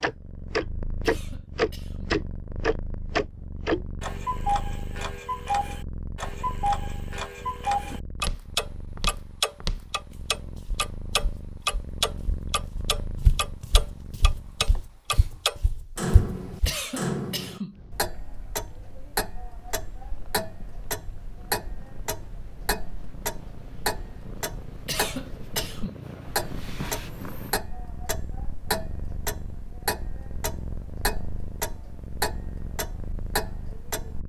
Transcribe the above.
(no speech)